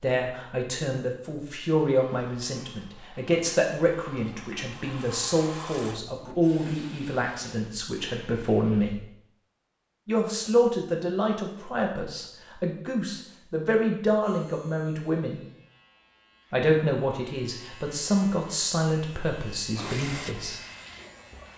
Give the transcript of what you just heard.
There I turned the full fury of my resentment against that recreant which had been the sole cause of all the evil accidents which had befallen me. "You have slaughtered the delight of Priapus, a goose, the very darling of married women. I don't know what it is, but some God's silent purpose is beneath this.